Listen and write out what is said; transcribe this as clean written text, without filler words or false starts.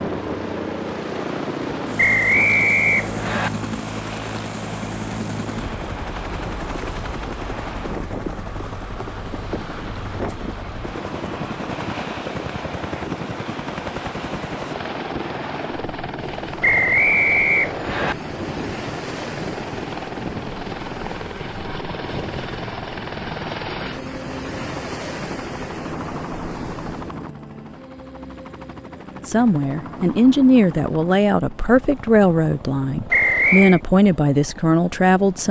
Somewhere, an engineer that will lay out a perfect railroad line. Men appointed by this colonel traveled